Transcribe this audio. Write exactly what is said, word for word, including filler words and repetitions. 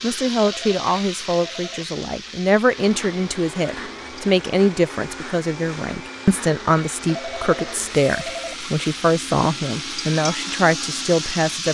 Mister Hill treated all his fellow creatures alike. It never entered into his head to make any difference because of their rank. Instant on the steep, crooked stair when she first saw him, and now she tried to still pass as a